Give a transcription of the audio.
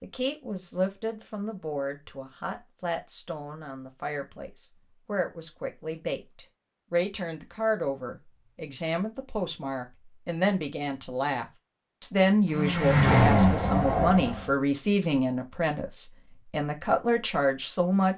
The cake was lifted from the board to a hot, flat stone on the fireplace, where it was quickly baked. Ray turned the card over, examined the postmark, and then began to laugh. It's then usual to ask a sum of money for receiving an apprentice, and the cutler charged so much